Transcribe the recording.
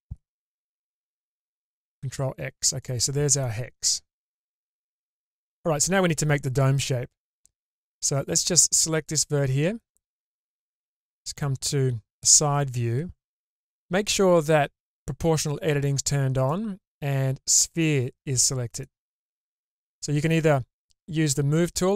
Control X. Okay, so there's our hex. All right, so now we need to make the dome shape. So let's just select this vert here. Let's come to a side view. Make sure that proportional editing is turned on and sphere is selected. So you can either use the move tool